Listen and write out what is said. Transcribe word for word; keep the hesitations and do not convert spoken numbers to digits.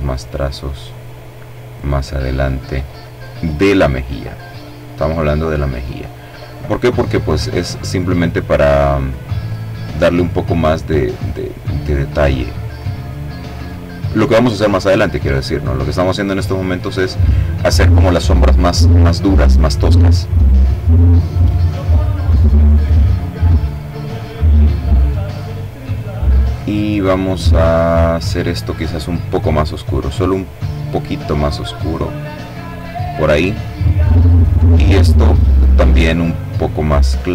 más trazos más adelante de la mejilla. Estamos hablando de la mejilla. ¿Por qué? Porque pues es simplemente para darle un poco más de, de, de detalle. Lo que vamos a hacer más adelante, quiero decir, ¿no? Lo que estamos haciendo en estos momentos es hacer como las sombras más, más duras, más toscas. Y vamos a hacer esto quizás un poco más oscuro, solo un poquito más oscuro por ahí, y esto también un poco más claro.